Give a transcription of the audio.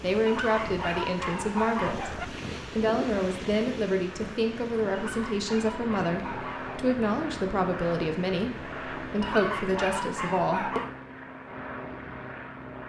They were interrupted by the entrance of Margaret, and Eleanor was then at liberty to think over the representations of her mother, to acknowledge the probability of many, and hope for the justice of all.